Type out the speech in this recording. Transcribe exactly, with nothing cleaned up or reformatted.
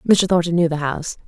Mister Thornton knew the house.